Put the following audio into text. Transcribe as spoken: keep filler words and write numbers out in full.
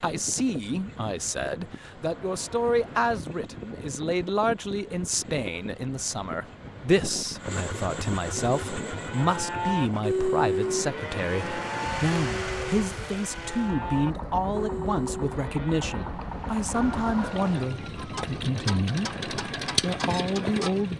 "I see," I said, "that your story as written is laid largely in Spain in the summer. This," I thought to myself, "must be my private secretary." Then his face too beamed all at once with recognition. "I sometimes wonder," he continued, "where all the old